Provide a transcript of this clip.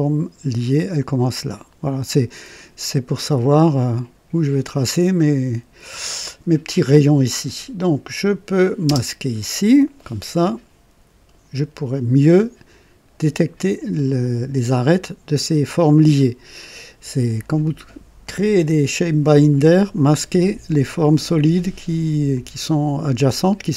liée, elle commence là. Voilà, c'est pour savoir où je vais tracer mes petits rayons ici. Donc je peux masquer ici, comme ça, je pourrais mieux détecter les arêtes de ces formes liées. C'est quand vous créez des shape binder, masquer les formes solides qui sont adjacentes, qui